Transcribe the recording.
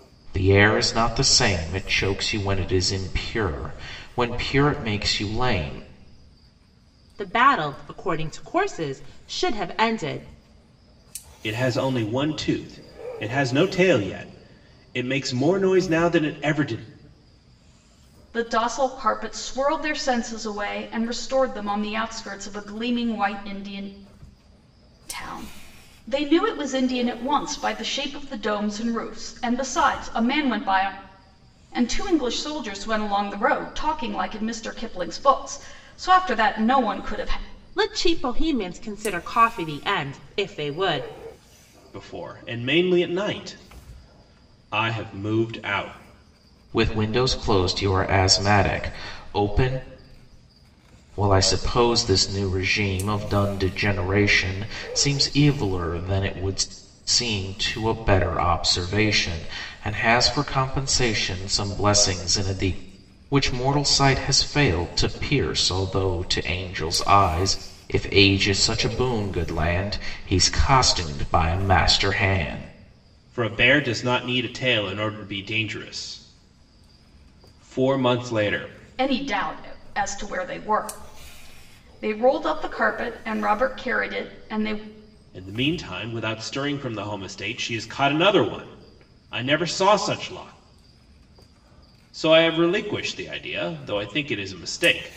The air is not the same, it chokes you when it is impure. When pure it makes you lame. The battle, according to courses, should have ended. It has only one tooth. It has no tail yet. It makes more noise now than it ever did. The docile carpet swirled their senses away and restored them on the outskirts of a gleaming white Indian town. They knew it was Indian at once by the shape of the domes and roofs, and besides, a man went by, and 2 English soldiers went along the road, talking like in Mr. Kipling's books. So after that, no one could have... Let cheap Bohemians consider coffee the end, if they would. Before, and mainly at night. I have moved out. With windows closed, you are asthmatic. Open? Well, I suppose this new regime of dun degeneration seems eviler than it would seem to a better observation, and has for compensation some blessings in a deep, which mortal sight has failed to pierce, although to angels' eyes, if age is such a boon, good land, he's costumed by a master hand. For a bear does not need a tail in order to be dangerous. 4 months later. Any doubt as to where they were. They rolled up the carpet, and Robert carried it, and they... In the meantime, without stirring from the home estate, she has caught another one. I never saw such luck. So I have relinquished the idea, though I think it is a mistake.